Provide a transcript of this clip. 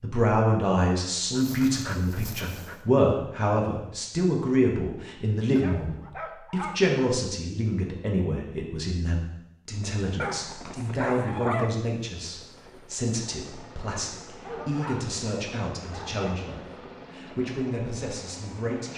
The brow and eyes, so beautiful in the picture, were, however, still agreeable in the living room. If generosity lingered anywhere, it was in them. Intelligence, endowed with one of those natures, sensitive, plastic, eager to search out and to challenge life, which bring their possessors some great